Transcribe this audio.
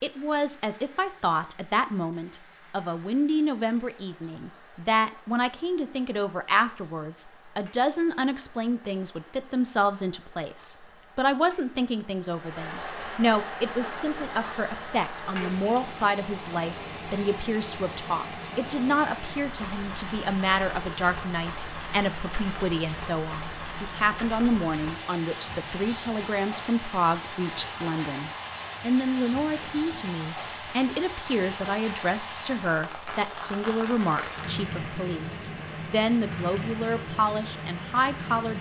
It was as if I thought at that moment of a windy November evening that, when I came to think it over afterwards, a dozen unexplained things would fit themselves into place. But I wasn't thinking things over then. No, it was simply of her effect on the moral side of his life that he appears to have talked. It did not appear to him to be a matter of a dark night and of propinquity and so on. This happened on the morning on which the 3 telegrams from Prague reached London. And then Leonora came to me, and it appears that I addressed to her that singular remark, Chief of Police. Then the globular, polished, and high-collared